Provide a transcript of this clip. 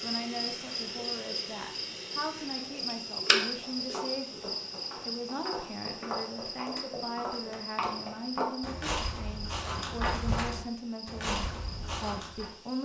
when I noticed such a horror as that. How can I keep myself from wishing to save you? It was not apparent whether the thanks applied to her having reminded him of his pain or to the more sentimental one. I'll speak only